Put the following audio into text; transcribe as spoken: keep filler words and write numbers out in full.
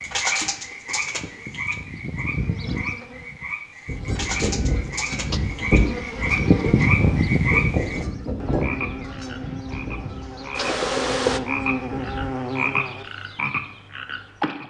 (no speech)